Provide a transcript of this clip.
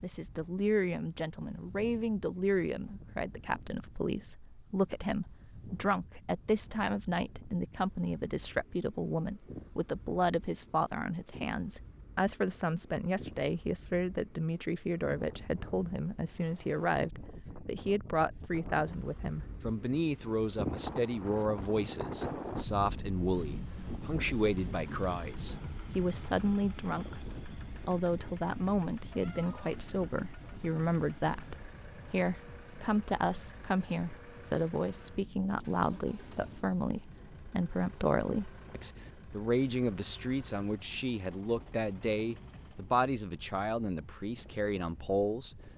"This is delirium, gentlemen, raving delirium," cried the captain of police. "Look at him, drunk at this time of night in the company of a disreputable woman, with the blood of his father on his hands." As for the sum spent yesterday, he asserted that Dmitri Fyodorovitch had told him, as soon as he arrived, that he had brought 3,000 with him. From beneath rose up a steady roar of voices, soft and woolly, punctuated by cries. He was suddenly drunk, although till that moment he had been quite sober. He remembered that. "Here, come to us, come here," said a voice, speaking not loudly, but firmly and peremptorily. The raging of the streets on which she had looked that day, the bodies of a child and the priest carried on poles,